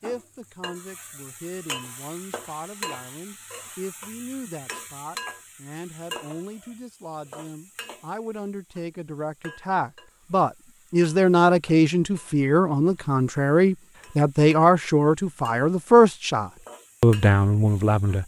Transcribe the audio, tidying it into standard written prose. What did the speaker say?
if the convicts were hid in one spot of the island, if we knew that spot and had only to dislodge them, I would undertake a direct attack. But is there not occasion to fear, on the contrary, that they are sure to fire the first shot? Of Down and one of Lavender.